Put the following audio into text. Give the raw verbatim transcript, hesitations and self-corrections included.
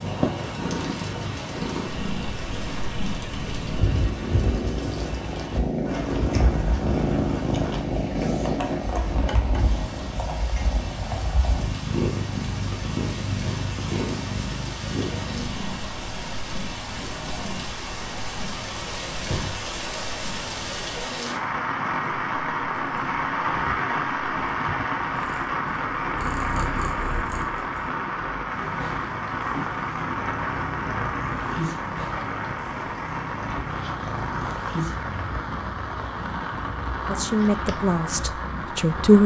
Watching make the blast. Joe